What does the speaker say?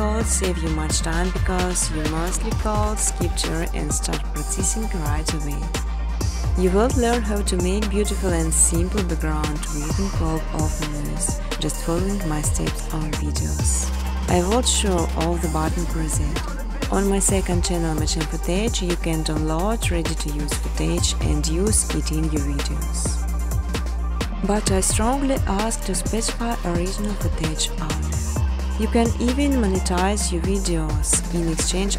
Will save you much time because you must click all skip tour and start practicing right away. You will learn how to make beautiful and simple background with and pop of menus, just following my steps on videos. I will show all the button preset. On my second channel Machine Footage you can download ready-to-use footage and use it in your videos. But I strongly ask to specify original footage only. You can even monetize your videos. In exchange